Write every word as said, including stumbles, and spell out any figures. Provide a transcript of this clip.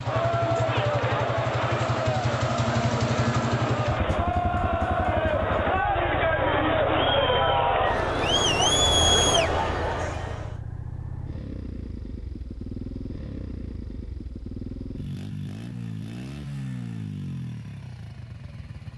(no speech)